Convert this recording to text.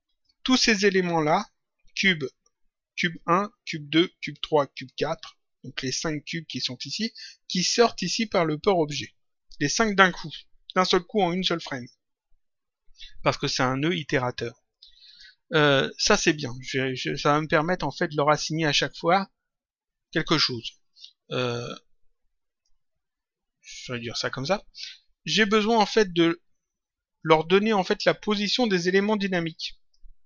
tous ces éléments-là, cube 1, cube 2, cube 3, cube 4, donc les 5 cubes qui sont ici, qui sortent ici par le port objet. Les 5 d'un coup, d'un seul coup en une seule frame. Parce que c'est un nœud itérateur. Ça c'est bien, ça va me permettre en fait de leur assigner à chaque fois quelque chose. Je vais dire ça comme ça. J'ai besoin en fait de leur donner en fait la position des éléments dynamiques.